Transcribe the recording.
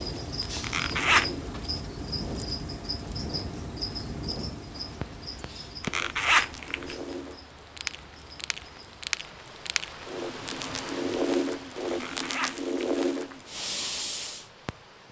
(no speech)